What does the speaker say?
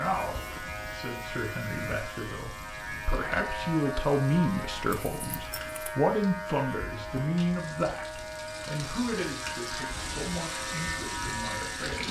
Now, said Sir Henry Baskerville, perhaps you will tell me, Mr. Holmes, what in thunder is the meaning of that, and who it is that takes so much interest in my affairs.